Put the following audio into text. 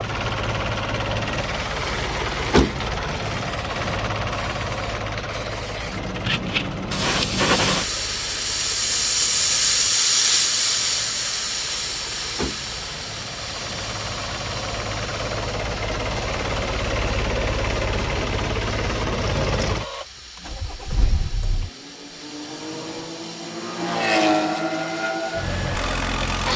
(no speech)